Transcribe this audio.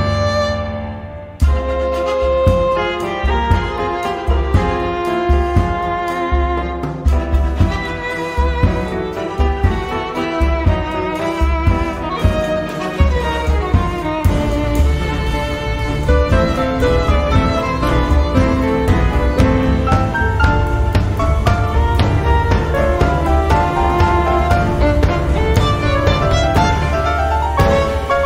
(no speech)